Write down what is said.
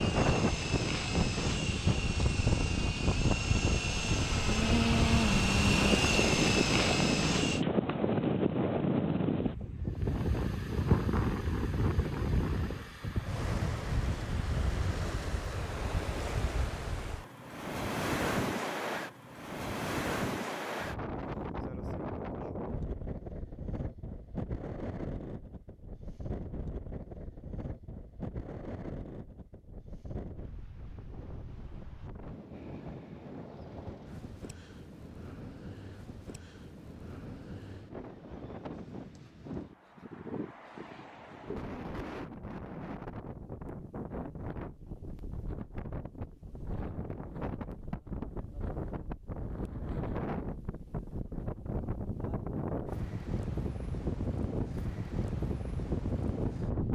(no speech)